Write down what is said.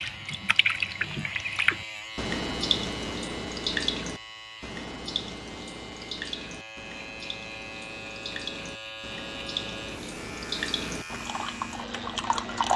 (no speech)